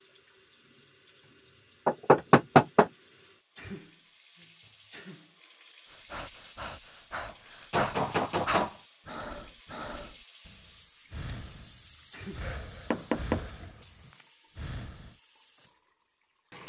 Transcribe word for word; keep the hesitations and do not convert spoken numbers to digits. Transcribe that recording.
(no speech)